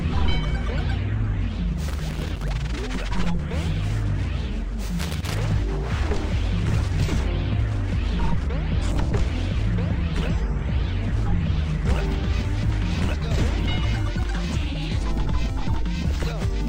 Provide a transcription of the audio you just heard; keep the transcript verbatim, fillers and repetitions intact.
(no speech)